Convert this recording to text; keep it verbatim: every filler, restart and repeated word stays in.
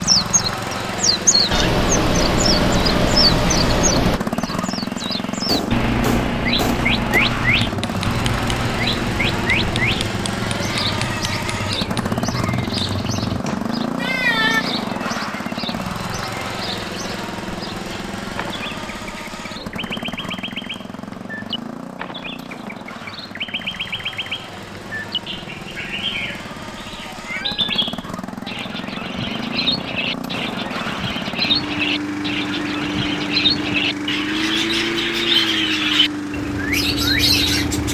(no speech)